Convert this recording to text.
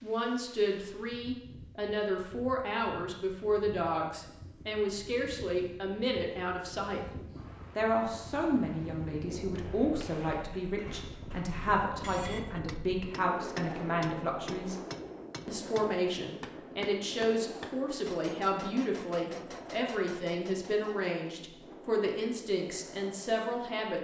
One stood 3, another 4 hours before the dogs, and was scarcely a minute out of sight. There are so many young ladies who would also like to be rich, and to have a title and a big house and a command of luxuries. This formation, and it shows forcibly how beautifully everything has been arranged for the instincts and several habits